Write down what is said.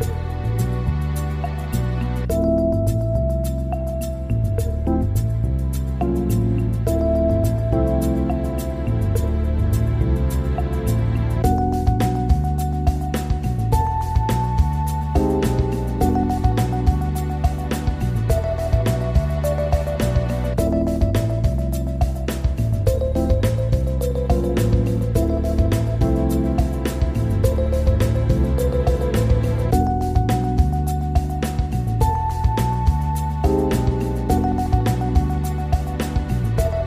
(no speech)